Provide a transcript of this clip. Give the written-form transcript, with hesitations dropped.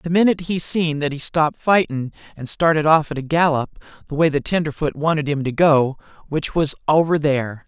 The minute he seen that he stopped fighting and started off at a gallop, the way the tenderfoot wanted him to go, which was over there.